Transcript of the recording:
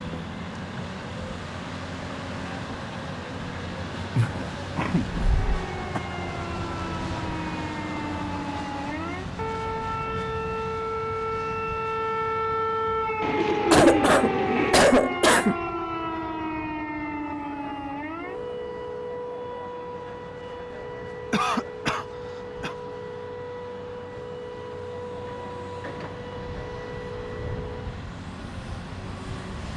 (no speech)